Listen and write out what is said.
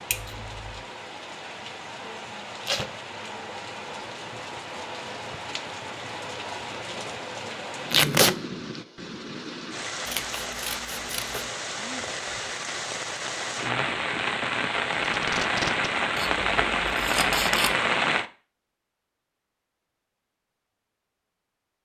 (no speech)